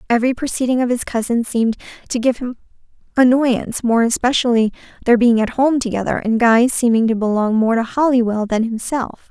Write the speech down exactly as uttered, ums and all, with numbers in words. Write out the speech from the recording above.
Every proceeding of his cousin seemed to give him annoyance, more especially their being at home together and Guy seeming to belong more to Halliwell than himself.